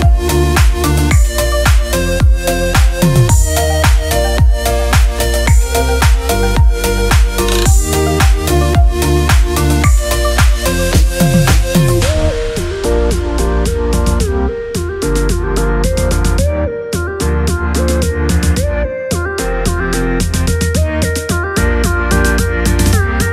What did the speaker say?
(no speech)